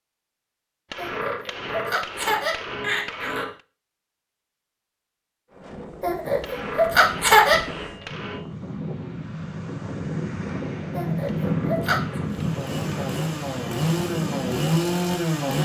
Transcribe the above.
(no speech)